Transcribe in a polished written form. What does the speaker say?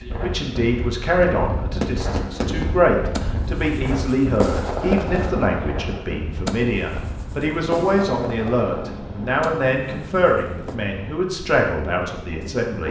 which indeed was carried on at a distance too great to be easily heard, even if the language had been familiar. But he was always on the alert, now and then conferring with men who had straggled out of the assembly.